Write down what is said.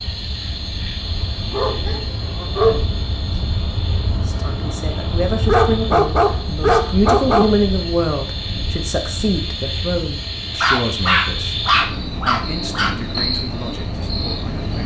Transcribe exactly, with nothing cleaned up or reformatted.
Starkey said that whoever should bring home the most beautiful woman in the world should succeed to the throne. Sure, Marcus. An instant agrees with logic to support my